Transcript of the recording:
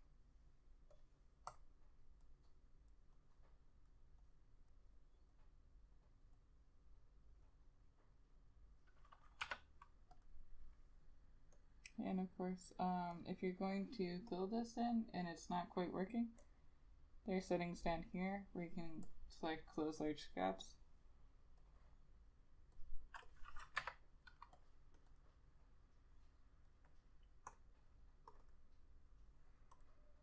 And of course, if you're going to fill this in and it's not quite working, there's settings down here where you can select close large gaps.